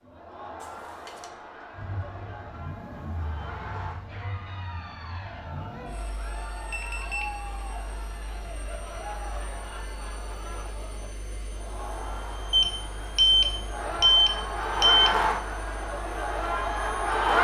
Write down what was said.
(no speech)